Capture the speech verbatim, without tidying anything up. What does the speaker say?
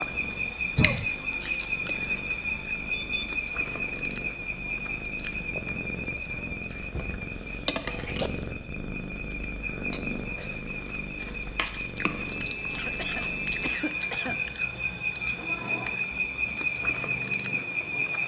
(no speech)